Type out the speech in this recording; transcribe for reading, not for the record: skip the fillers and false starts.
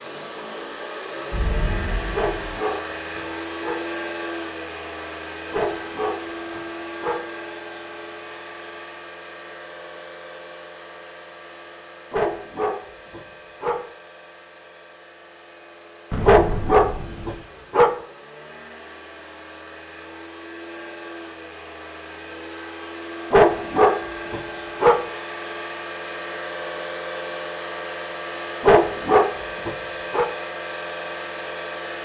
(no speech)